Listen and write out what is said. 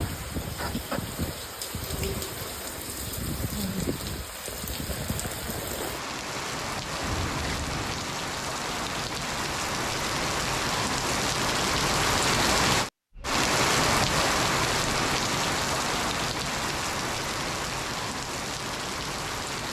(no speech)